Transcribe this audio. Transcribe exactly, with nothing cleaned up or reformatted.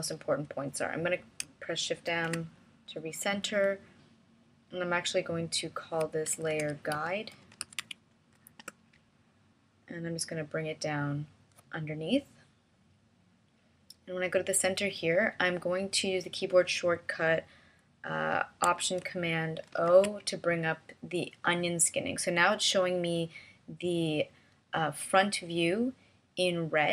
most important points are. I'm going to press Shift M to recenter, and I'm actually going to call this layer guide, and I'm just going to bring it down underneath. And when I go to the center here, I'm going to use the keyboard shortcut uh, Option Command O to bring up the onion skinning. So now it's showing me the uh, front view in red.